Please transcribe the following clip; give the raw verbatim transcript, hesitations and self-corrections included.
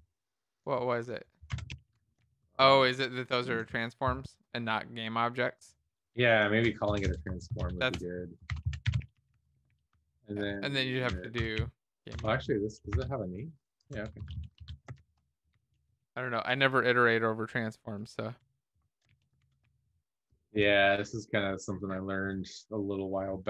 What was it? Oh, is it that those are transforms and not game objects? Yeah, maybe calling it a transform would That's... be good. And then, and then you have to do. Game well, actually, this does it have a name? Yeah. Okay. I don't know. I never iterate over transforms, so. Yeah, this is kind of something I learned a little while